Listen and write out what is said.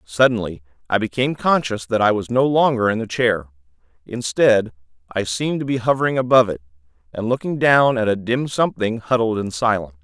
Suddenly, I became conscious that I was no longer in the chair. Instead, I seemed to be hovering above it, and looking down at a dim something huddled and silent.